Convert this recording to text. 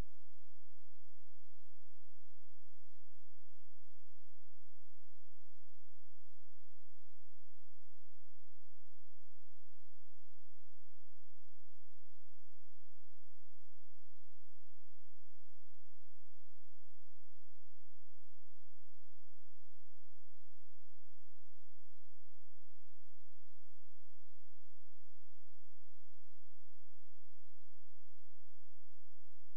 (no speech)